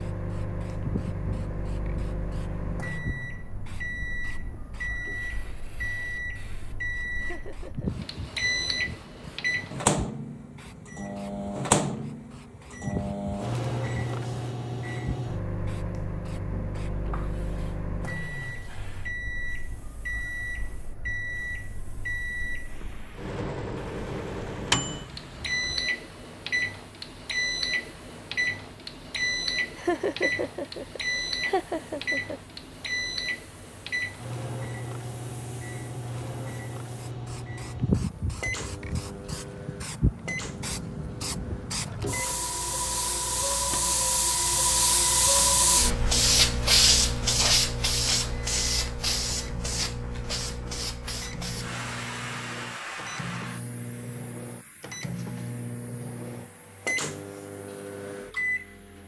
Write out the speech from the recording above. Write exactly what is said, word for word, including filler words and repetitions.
(no speech)